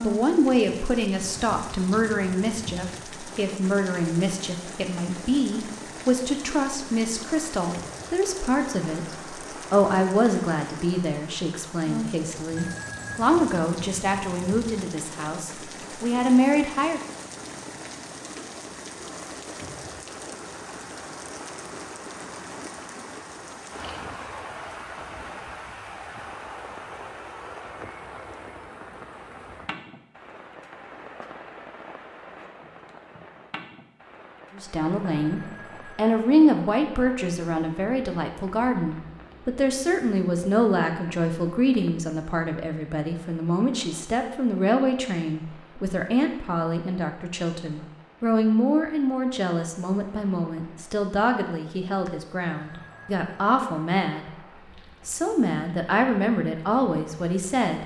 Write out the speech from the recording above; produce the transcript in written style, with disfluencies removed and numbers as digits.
The one way of putting a stop to murdering mischief, if murdering mischief it might be, was to trust Miss Cristal. There's parts of it. Oh, I was glad to be there, she explained hastily. Long ago, just after we moved into this house, we had a married hire. Down the lane, and a ring of white birches around a very delightful garden. But there certainly was no lack of joyful greetings on the part of everybody from the moment she stepped from the railway train with her Aunt Polly and Dr. Chilton. Growing more and more jealous moment by moment, still doggedly he held his ground. He got awful mad. So mad that I remembered it always what he said.